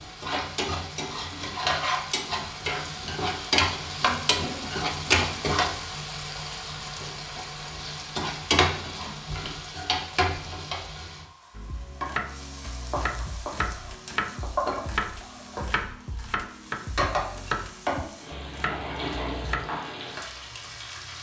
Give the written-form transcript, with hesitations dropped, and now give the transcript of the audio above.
(no speech)